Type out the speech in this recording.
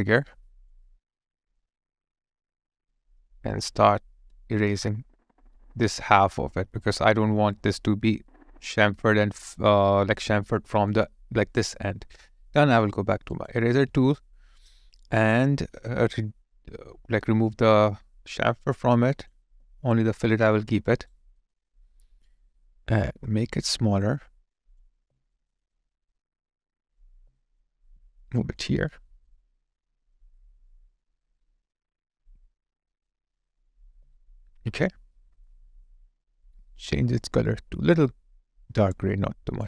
here and start erasing this half of it, because I don't want this to be chamfered and like chamfered from the this end. Then I will go back to my eraser tool and remove the chamfer from it. Only the fillet I will keep it, and make it smaller. Move it here. Okay. Change its color to a little dark gray, not too much.